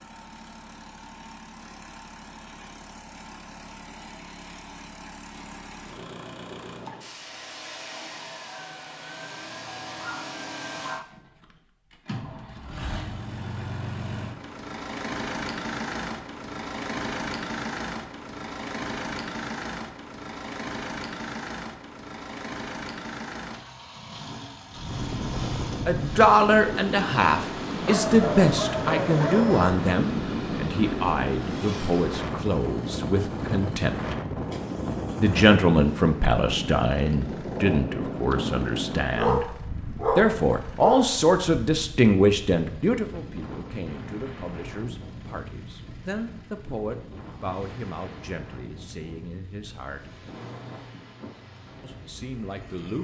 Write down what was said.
$1.50 is the best I can do on them," and he eyed the poet's clothes with contempt. The gentleman from Palestine didn't, of course, understand. Therefore, all sorts of distinguished and beautiful people came to the publisher's parties. Then the poet bowed him out gently, saying in his heart, "Seem like the